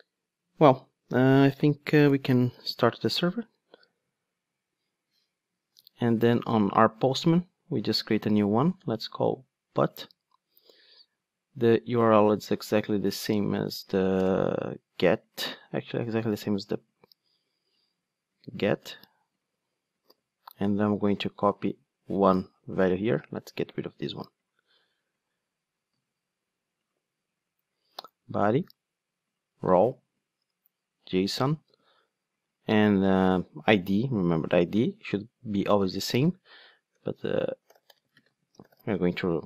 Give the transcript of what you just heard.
Well, I think we can start the server. And then on our postman, we just create a new one. Let's call but. The URL is exactly the same as the get. Actually, exactly the same as the get. And I'm going to copy one value here. Let's get rid of this one. Body, role, JSON, and ID. Remember, the ID should be always the same, but we're going to